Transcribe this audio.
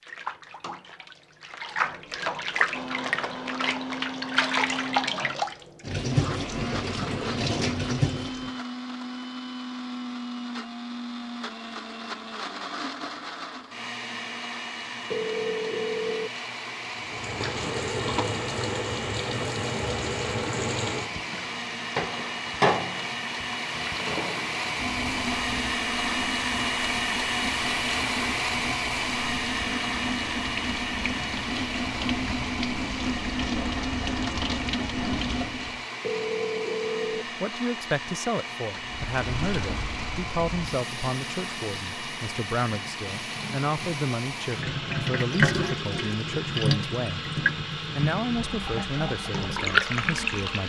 What do you expect to sell it for? But having heard of it, he called himself upon the churchwarden, Mr. Brownrigg still, and offered the money cheerfully, for the least difficulty in the churchwarden's way. And now I must refer to another circumstance in the history of my